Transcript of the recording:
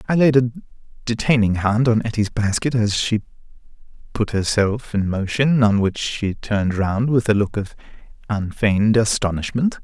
I laid a detaining hand on Etty's basket as she put herself in motion, on which she turned round with a look of unfeigned astonishment.